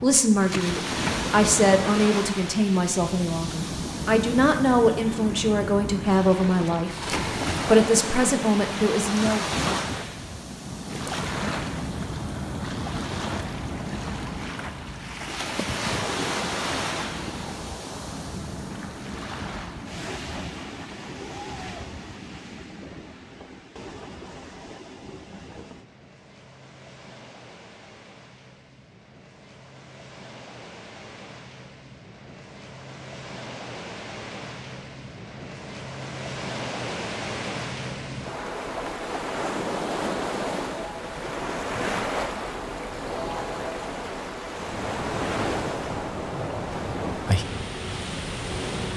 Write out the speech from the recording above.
Listen, Marguerite, I said, unable to contain myself any longer. I do not know what influence you are going to have over my life, but at this present moment, there is no...